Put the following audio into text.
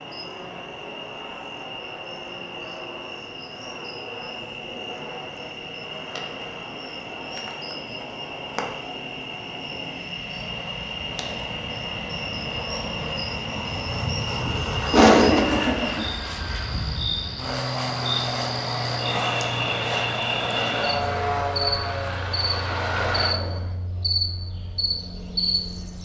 (no speech)